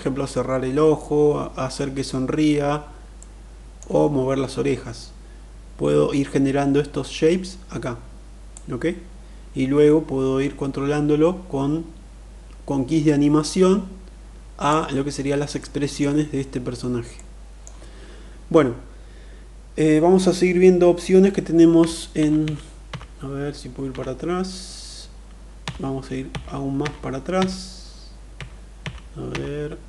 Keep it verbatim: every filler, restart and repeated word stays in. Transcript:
Por ejemplo, cerrar el ojo, hacer que sonría o mover las orejas. Puedo ir generando estos shapes acá, ¿ok? Y luego puedo ir controlándolo con, con keys de animación a lo que serían las expresiones de este personaje. Bueno, eh, vamos a seguir viendo opciones que tenemos en... A ver si puedo ir para atrás. Vamos a ir aún más para atrás. A ver...